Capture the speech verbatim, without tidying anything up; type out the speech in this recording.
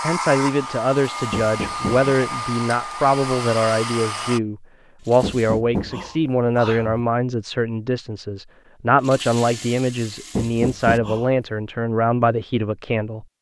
Hence I leave it to others to judge whether it be not probable that our ideas do, whilst we are awake, succeed one another in our minds at certain distances, not much unlike the images in the inside of a lantern turned round by the heat of a candle.